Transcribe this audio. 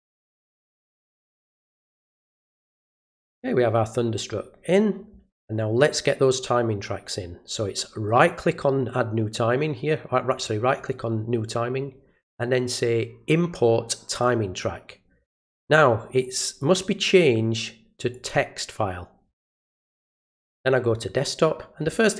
Okay, we have our Thunderstruck in, and now let's get those timing tracks in. So it's right click on add new timing here, actually right click on new timing, and then say import timing track. Now it must be changed to text file. Then I go to desktop, and the first thing